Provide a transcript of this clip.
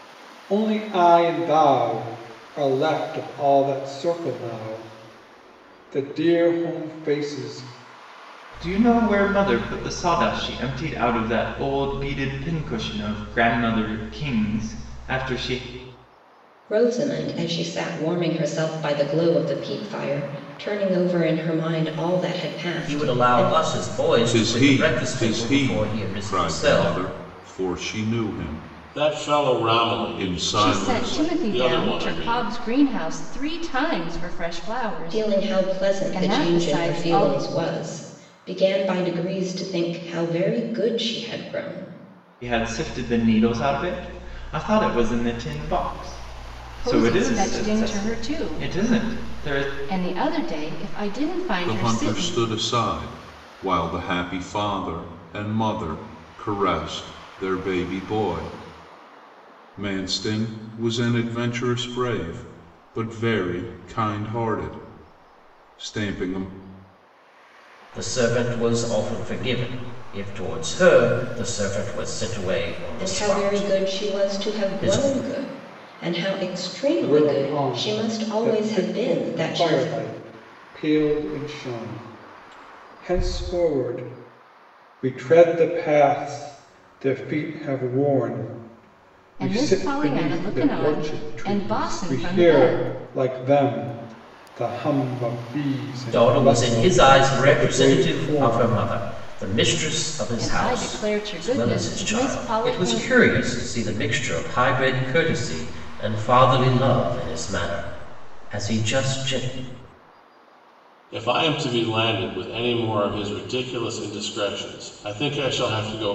Only I and thou are left of all that circle now, the dear home faces. Do you know where Mother put the sawdust she emptied out of that old beaded pincushion of Grandmother King's after she... Rosamond, as she sat warming herself by the glow of the peat fire, turning over in her mind all that had passed. He would allow us as boys to sit at the breakfast table before he had risen himself. Mother, for she knew him. That fellow Romilly inside. She sent Timothy down to Cobb's greenhouse 3 times for fresh flowers. Feeling how pleasant the change in her feelings was, began by degrees to think how very good she had grown. He had sifted the needles out of it. I thought it was in the tin box. So it is fetched into her too. It isn't. There is. And the other day, if I didn't find her sitting... The hunter stood aside, while the happy father and mother caressed their baby boy. Manston was an adventurous brave, but very kind-hearted. Stamping him. The servant was often forgiven, if towards her the servant was sent away on the spot. And how very good she was to have grown good. And how extremely good she must always have been, that child. Peeled and shone. Henceforward, we tread the paths their feet have worn. And Miss Pollyanna looking on, and Boston from the bed. Like them, the hum of bees. Daughter was in his eyes representative of her mother, the mistress of his house, as well as his child. It was curious to see the mixture of high-bred courtesy and fatherly love in his manner, as he just gently... If I am to be landed with any more of his ridiculous indiscretions, I think I shall have to go